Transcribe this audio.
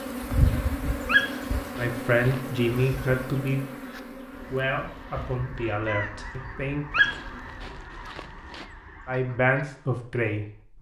My friend Jimmy had to be well upon the alert. I think 5 bands of grey.